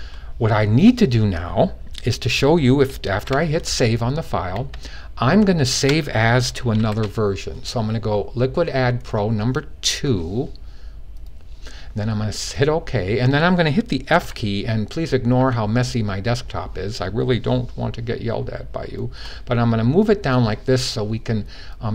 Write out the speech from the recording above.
What I need to do now is to show you if after I hit save on the file, I'm going to save as to another version. So I'm going to go Liquid Add Pro number 2. Then I'm going to hit OK, and then I'm going to hit the F key, and please ignore how messy my desktop is. I really don't want to get yelled at by you, but I'm going to move it down like this so we can